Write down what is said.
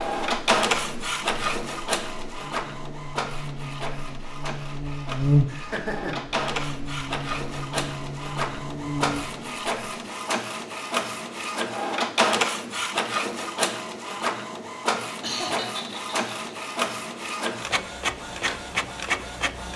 (no speech)